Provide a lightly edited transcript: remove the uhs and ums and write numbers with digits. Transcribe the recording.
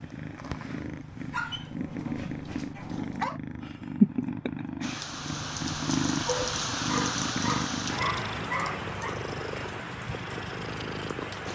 (no speech)